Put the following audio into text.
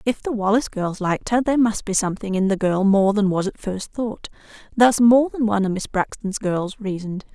If the Wallace girls liked her, there must be something in the girl more than was at first thought. Thus more than one of Miss Braxton's girls reasoned.